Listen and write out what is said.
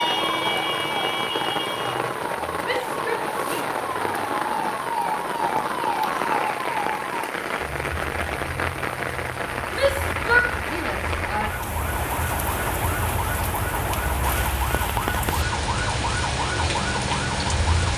(no speech)